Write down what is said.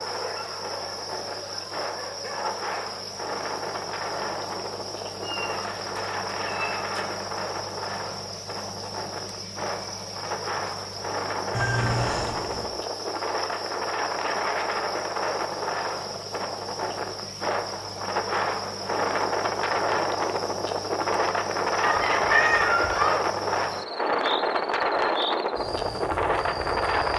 (no speech)